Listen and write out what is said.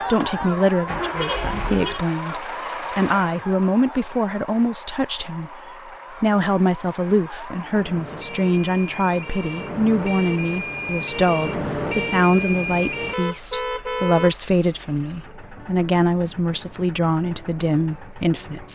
"Don't take me literally, Teresa," he explained, and I, who a moment before had almost touched him, now held myself aloof and heard him with a strange, untried pity, new-born in me. It was dulled, the sounds and the lights ceased, the lovers faded from me, and again I was mercifully drawn into the dim, infinite